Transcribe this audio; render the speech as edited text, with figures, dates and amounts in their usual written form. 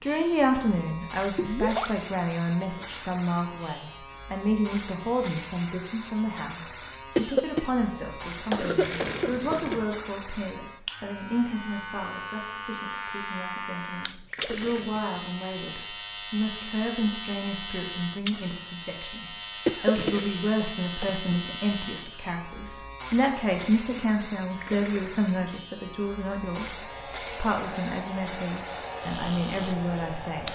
During the afternoon, I was dispatched by Granny on a message some miles away, and meeting Mr. Hawden some distance from the house, he took it upon himself to accompany me. It was what the world calls careless, having an income from his father just sufficient to keep him like a gentleman, but real wild and wayward. You must curb and strain your spirit and bring it into subjection, else it will be worse than a person with the emptiest of characters. In that case, Mr. Camstown will serve you with some notice that the jewels are not yours. Part with them as you may please, and I mean every word I say.